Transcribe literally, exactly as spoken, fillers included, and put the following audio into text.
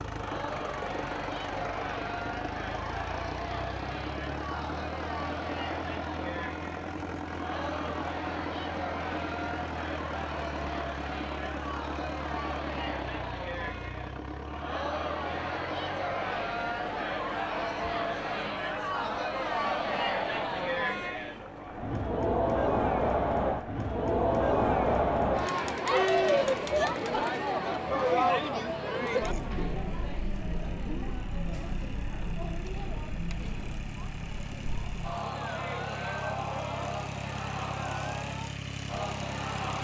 (no speech)